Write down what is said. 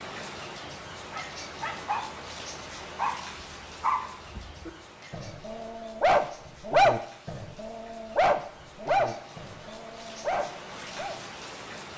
(no speech)